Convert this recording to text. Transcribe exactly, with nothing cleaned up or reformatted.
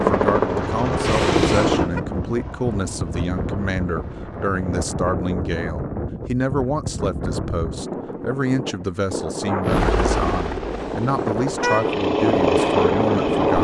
for guarding the calm self-possession and complete coolness of the young commander during this startling gale. He never once left his post. Every inch of the vessel seemed under his eye, and not the least trifle of duty was for a moment forgotten.